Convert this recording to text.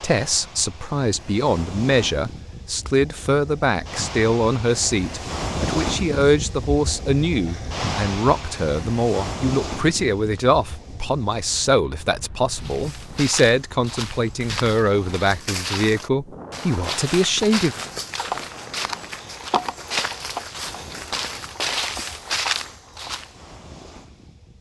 Tess, surprised beyond measure, slid further back still on her seat, at which she urged the horse anew and rocked her the more. "You look prettier with it off, upon my soul, if that's possible," he said, contemplating her over the back of the vehicle. "You ought to be ashamed of..."